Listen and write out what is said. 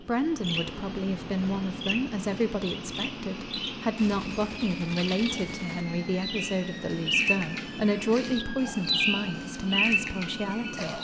Brandon would probably have been one of them, as everybody expected, had not Buckingham related to Henry the episode of the loose girth, and adroitly poisoned his mind as to Mary's partiality.